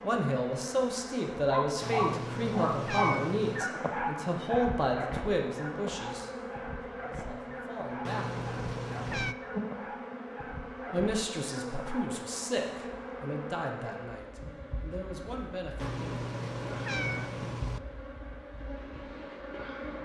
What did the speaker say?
One hill was so steep that I was fain to creep up upon my knees, and to hold by the twigs and bushes, falling back. My mistress's papoose was sick, and had died that night, and there was one benefit.